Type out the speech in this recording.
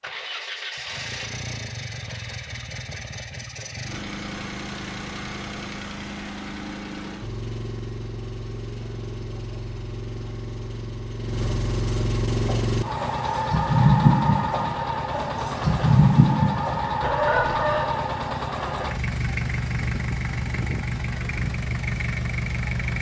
(no speech)